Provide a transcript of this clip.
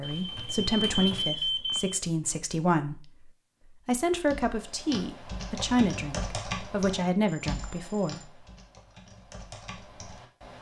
September 25th, 1661. I sent for a cup of tea, a China drink, of which I had never drunk before.